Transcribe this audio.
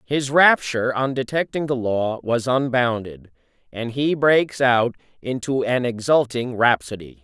His rapture on detecting the law was unbounded, and he breaks out into an exulting rhapsody.